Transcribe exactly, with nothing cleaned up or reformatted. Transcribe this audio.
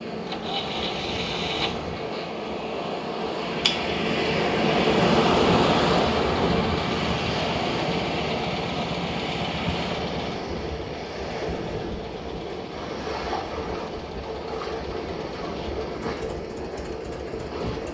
(no speech)